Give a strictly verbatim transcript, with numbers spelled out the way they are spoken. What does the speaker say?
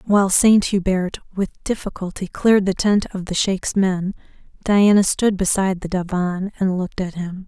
While Saint Hubert with difficulty cleared the tent of the Sheikh's men, Diana stood beside the divan and looked at him.